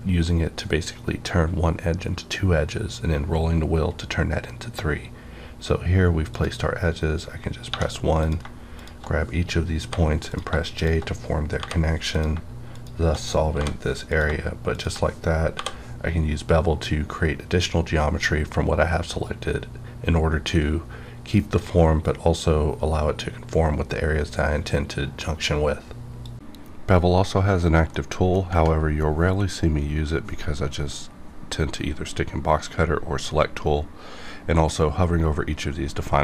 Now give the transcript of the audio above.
using it to basically turn one edge into 2 edges, and then rolling the wheel to turn that into 3. So here we've placed our edges. I can just press 1, grab each of these points and press J to form their connection, thus solving this area. But just like that, I can use bevel to create additional geometry from what I have selected in order to keep the form but also allow it to conform with the areas that I intend to junction with. Bevel also has an active tool, however you'll rarely see me use it because I just tend to either stick in box cutter or select tool, and also hovering over each of these to find